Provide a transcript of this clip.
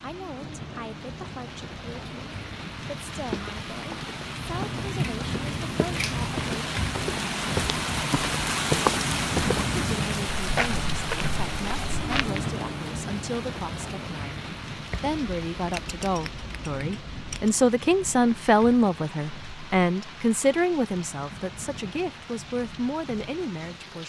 I know it, I admit the hardship here too. But still, my boy, self-preservation is the first step of nature. Cut nuts and roasted apples until the clock struck 9. Then Birdie got up to go. Sorry. And so the king's son fell in love with her, and, considering with himself that such a gift was worth more than any marriage portion,